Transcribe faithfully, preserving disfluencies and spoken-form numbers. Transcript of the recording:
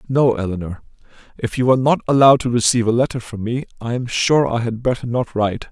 No, Eleanor. If you are not allowed to receive a letter from me, I am sure I had better not write.